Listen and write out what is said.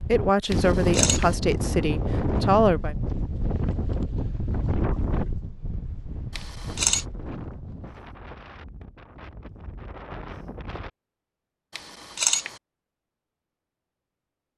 It watches over the apostate city, taller by...